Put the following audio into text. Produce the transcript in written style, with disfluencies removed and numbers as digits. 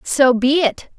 So be it.